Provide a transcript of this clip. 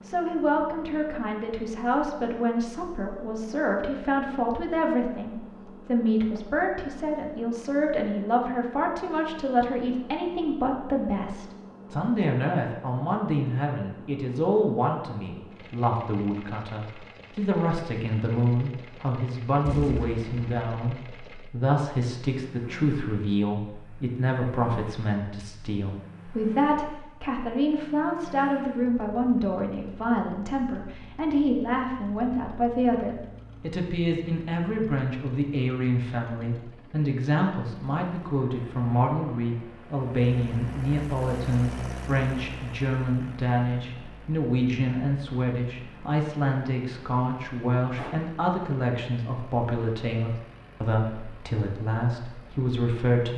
So he welcomed her kindly to his house, but when supper was served, he found fault with everything. The meat was burnt, he said, and ill-served, and he loved her far too much to let her eat anything but the best. "Sunday on earth or Monday in heaven, it is all one to me," laughed the woodcutter. "'Tis a rustic in the moon, how his bundle weighs him down. Thus his sticks the truth reveal, it never profits men to steal." With that, Catherine flounced out of the room by one door in a violent temper, and he, laughing, went out by the other. It appears in every branch of the Aryan family, and examples might be quoted from modern Greek, Albanian, Neapolitan, French, German, Danish, Norwegian and Swedish, Icelandic, Scotch, Welsh, and other collections of popular tales, till at last he was referred to